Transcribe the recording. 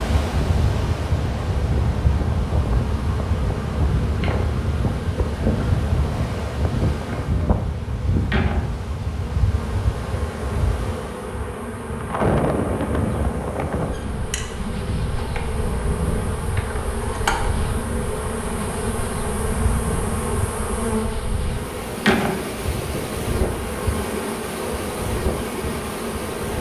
(no speech)